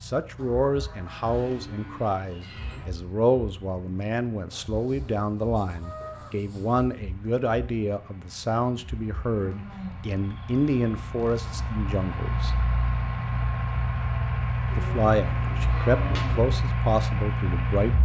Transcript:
Such roars and howls and cries as arose while the man went slowly down the line gave one a good idea of the sounds to be heard in Indian forests and jungles. The Fly Out. She crept as close as possible to the bright